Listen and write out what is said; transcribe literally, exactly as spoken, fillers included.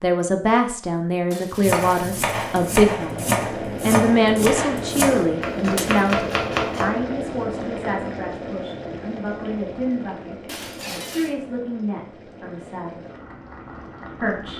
There was a bass down there in the clear water, a big one, and the man whistled cheerily and dismounted, tying his horse to the sassafras bush and unbuckling a tin bucket and a curious-looking net from the saddle. Perch